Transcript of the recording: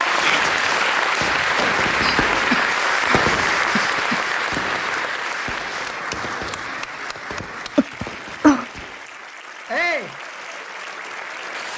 Hey!